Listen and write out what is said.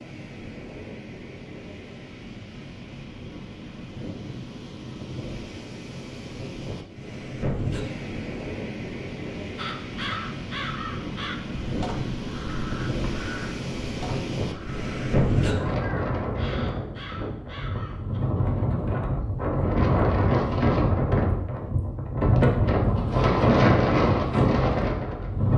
(no speech)